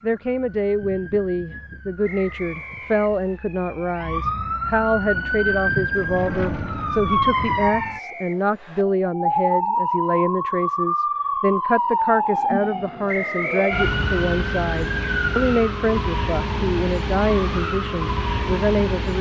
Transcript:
There came a day when Billy, the good-natured, fell and could not rise. Hal had traded off his revolver, so he took the axe and knocked Billy on the head as he lay in the traces, then cut the carcass out of the harness and dragged it to one side. Billy made friends with Buck, who, in a dying position, was unable to